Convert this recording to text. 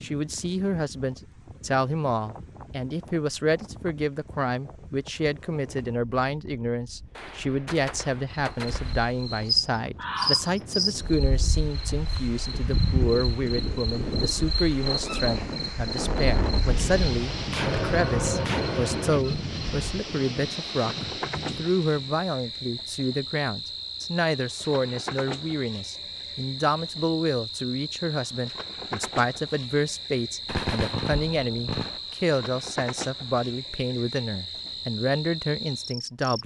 She would see her husband, tell him all, and if he was ready to forgive the crime which she had committed in her blind ignorance, she would yet have the happiness of dying by his side. The sights of the schooner seemed to infuse into the poor, wearied woman the superhuman strength of despair, when suddenly, in a crevice, or stone, or slippery bit of rock, threw her violently to the ground. Neither soreness nor weariness, indomitable will to reach her husband, in spite of adverse fate and a cunning enemy, killed all sense of bodily pain within her, and rendered her instincts doubly